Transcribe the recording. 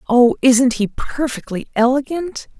Oh, isn't he perfectly elegant?